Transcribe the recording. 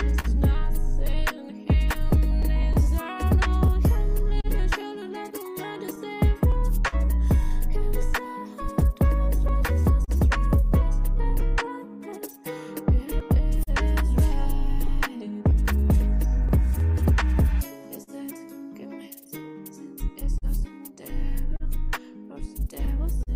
(no speech)